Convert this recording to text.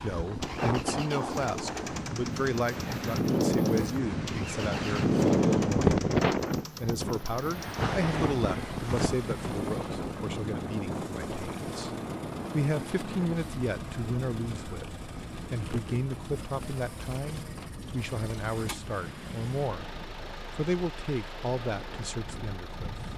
No, I would see no flask, but very likely got the same way as you being set out here morning. And as for powder, I have little left, and must save that for the Rose, or she'll get a beating for my pains. We have 15 minutes yet to win or lose with, and if we gain the cliff top in that time, we shall have an hour's start, or more, for they will take all that to search the Undercliff.